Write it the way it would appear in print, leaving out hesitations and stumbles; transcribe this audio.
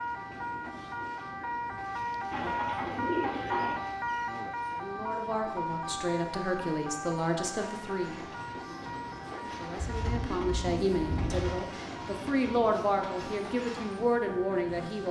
Lord of Arthur walked straight up to Hercules, the largest of the three. Caressingly upon the shaggy mane, the three Lord of Arthur here giveth you word and warning that he will